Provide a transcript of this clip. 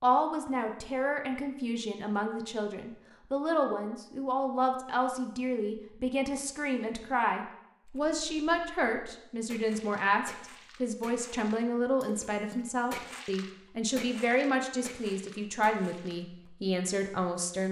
All was now terror and confusion among the children. The little ones, who all loved Elsie dearly, began to scream and cry. "Was she much hurt?" Mr. Dinsmore asked, his voice trembling a little in spite of himself. "And she'll be very much displeased if you try them with me," he answered almost sternly.